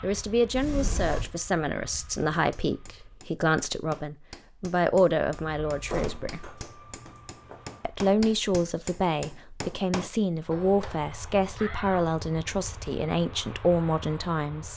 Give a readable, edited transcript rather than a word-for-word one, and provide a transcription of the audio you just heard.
There is to be a general search for seminarists in the High Peak. He glanced at Robin. By order of my Lord Shrewsbury. The lonely shores of the bay became the scene of a warfare scarcely paralleled in atrocity in ancient or modern times.